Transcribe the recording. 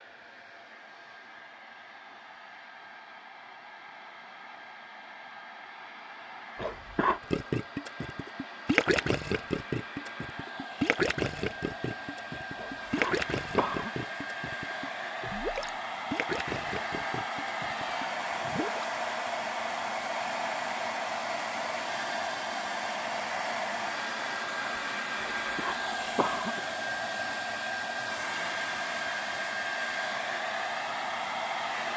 (no speech)